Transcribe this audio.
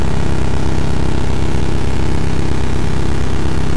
(no speech)